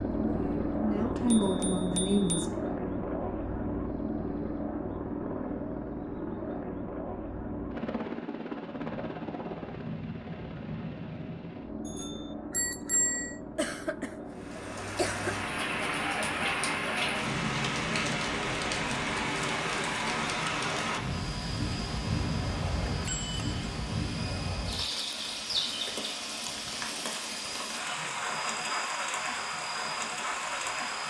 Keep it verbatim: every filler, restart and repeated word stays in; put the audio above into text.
Now tangled among the names.